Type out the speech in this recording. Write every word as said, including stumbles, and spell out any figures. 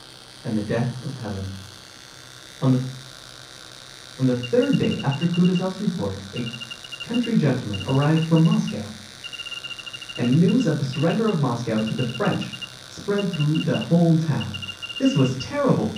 and the depths of heaven. On the, on the third day after Kutuzov's report, a country gentleman arrived from Moscow, and news of the surrender of Moscow to the French spread through the whole town. This was terrible.